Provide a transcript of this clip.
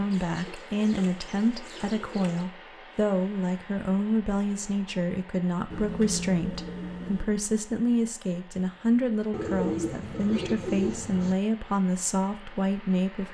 back in an attempt at a coil, though, like her own rebellious nature, it could not brook restraint, and persistently escaped in 100 little curls that fringed her face and lay upon the soft white nape of